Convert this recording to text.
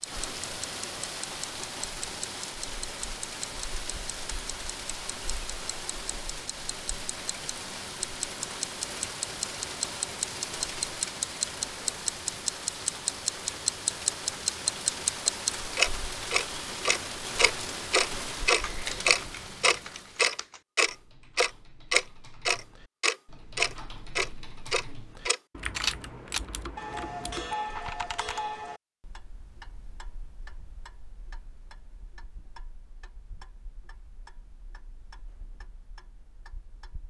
(no speech)